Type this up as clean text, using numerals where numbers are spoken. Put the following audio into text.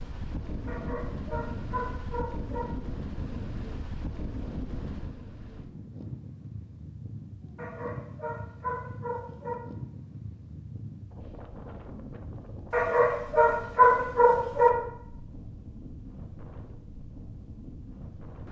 (no speech)